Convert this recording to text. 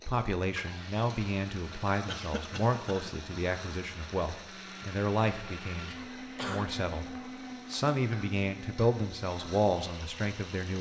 population now began to apply themselves more closely to the acquisition of wealth, and their life became more settled. Some even began to build themselves walls on the strength of their new